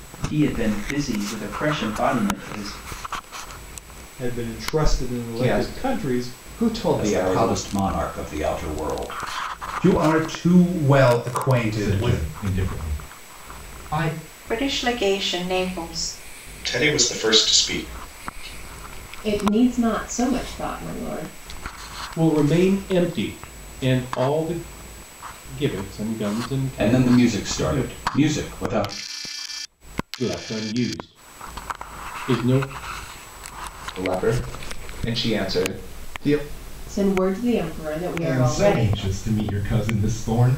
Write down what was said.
He had been busy with a fresh embodiment of his... had been entrusted in elected countries. Who told the proudest monarch of the outer world? You are too well acquainted with... British legation, Naples. Teddy was the first to speak. It needs not so much thought, my lord. Will remain empty, and all the gibbets and guns and... And then the music started. Music without... left unused. Is no... The leper, and she answered, Send word to the Emperor that we are all ready. I am so anxious to meet your cousin, Miss Thorne.